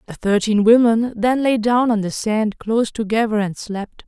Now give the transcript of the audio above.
The 13 women then lay down on the sand close together and slept.